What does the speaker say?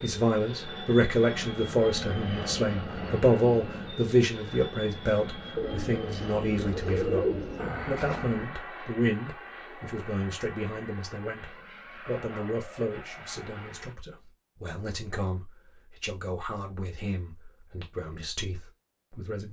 His violence, the recollection of the forester whom he had slain, above all, the vision of the upraised belt, were things not easily to be forgotten. And at that moment the wind, which was blowing straight behind them as they went, brought them the rough flourish of Sir Daniel's trumpeter. "Well, let him come. It shall go hard with him," and he ground his teeth with resignation.